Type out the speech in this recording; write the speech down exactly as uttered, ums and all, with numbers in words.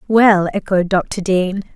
Well, echoed Doctor Dean.